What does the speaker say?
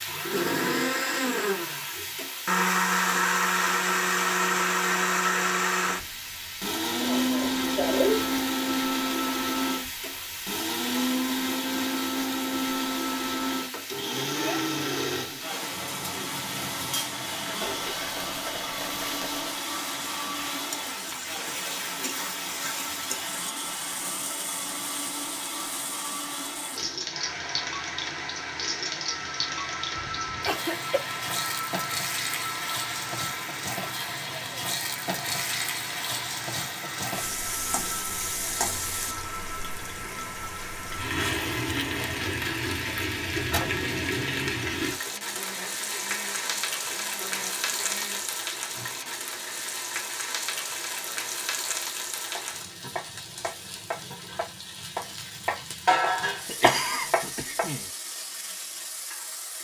(no speech)